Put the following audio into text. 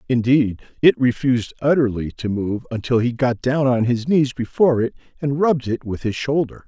Indeed, it refused utterly to move until he got down on his knees before it and rubbed it with his shoulder.